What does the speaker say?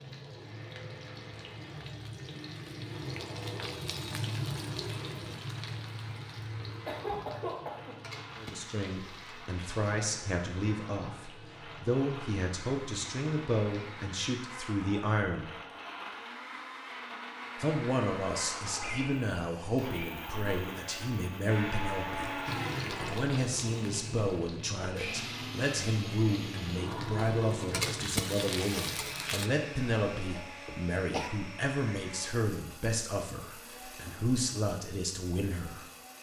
The string, and Fries had to leave off, though he had hoped to string the bow and shoot through the iron. Not one of us is even now hoping and praying that he may marry Penelope. And when he has seen this bow and tried it, let him woo and make bridal offerings to some other woman, and let Penelope marry whoever makes her the best offer, and whose lot it is to win her.